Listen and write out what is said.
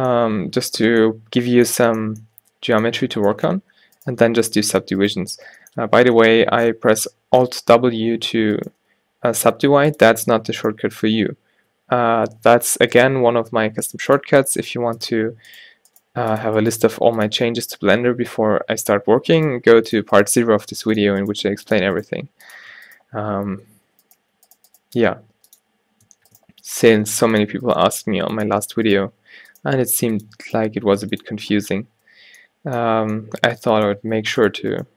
just to give you some geometry to work on, and then just do subdivisions. By the way, I press Alt-W to subdivide. That's not the shortcut for you. That's again one of my custom shortcuts. If you want to have a list of all my changes to Blender before I start working, go to part 0 of this video in which I explain everything. Yeah, since so many people asked me on my last video and it seemed like it was a bit confusing, I thought I would make sure to